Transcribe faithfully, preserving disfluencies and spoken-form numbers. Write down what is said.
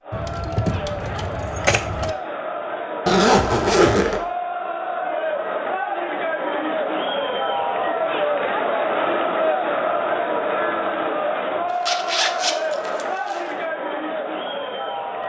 (no speech)